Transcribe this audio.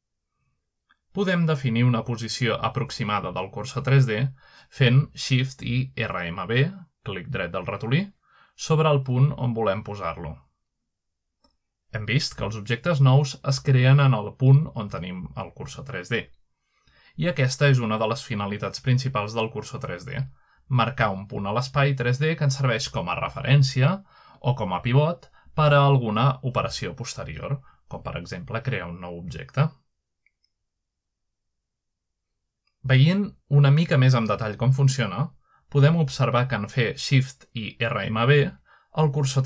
Podem definir una posició aproximada del cursor 3D fent Shift i RMB, clic dret del ratolí, sobre el punt on volem posar-lo. Hem vist que els objectes nous es creen en el punt on tenim el cursor 3D. I aquesta és una de les finalitats principals del cursor 3D, marcar un punt a l'espai 3D que ens serveix com a referència o com a pivot per a alguna operació posterior, com per exemple crear un nou objecte. Veient una mica més en detall com funciona, podem observar que en fer Shift i RMB, el cursor